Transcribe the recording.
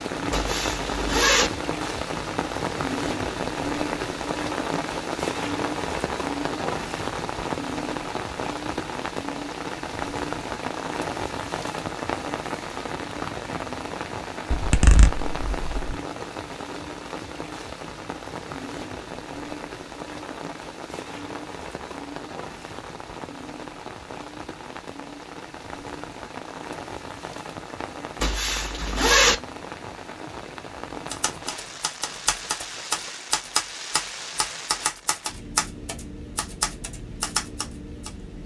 (no speech)